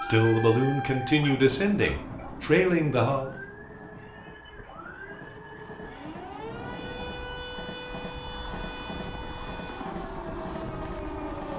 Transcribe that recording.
Still the balloon continued ascending, trailing the hull.